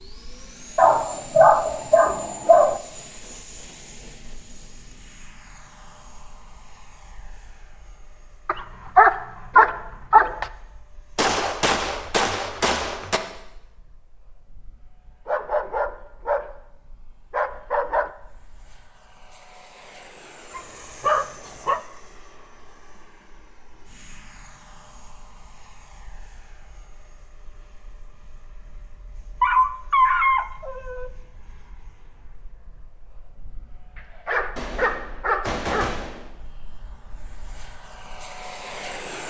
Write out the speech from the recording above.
(no speech)